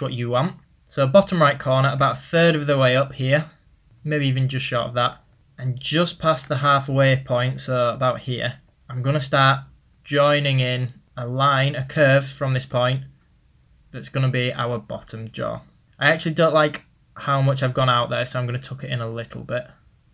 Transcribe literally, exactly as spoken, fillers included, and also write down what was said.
what you want. So bottom right corner, about a third of the way up here, maybe even just short of that, and just past the halfway point, so about here, I'm going to start joining in a line, a curve from this point that's going to be our bottom jaw. I actually don't like how much I've gone out there, so I'm going to tuck it in a little bit.